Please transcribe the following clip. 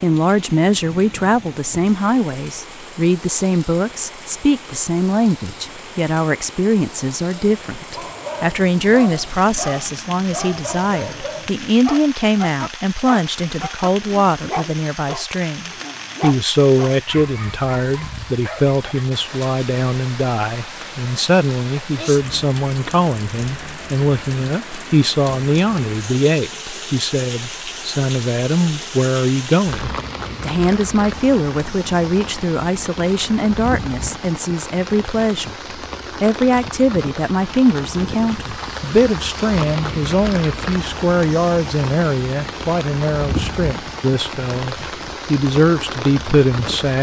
In large measure, we travel the same highways, read the same books, speak the same language, yet our experiences are different. After enduring this process as long as he desired, the Indian came out and plunged into the cold water of a nearby stream. He was so wretched and tired that he felt he must lie down and die, when suddenly he heard someone calling him, and looking up, he saw Neanu the ape. He said, "Son of Adam, where are you going?" The hand is my feeler with which I reach through isolation and darkness and seize every pleasure, every activity that my fingers encounter. The bit of strand was only a few square yards in area, quite a narrow strip. This fellow, he deserves to be put in a sack